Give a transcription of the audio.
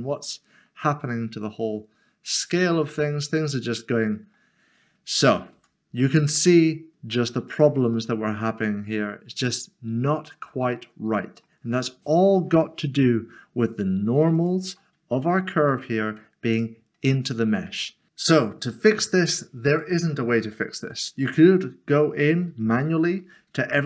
What's happening to the whole scale of things? Things are just going. So you can see just the problems that we're having here. It's just not quite right. And that's all got to do with the normals of our curve here being into the mesh. So to fix this, there isn't a way to fix this. You could go in manually to every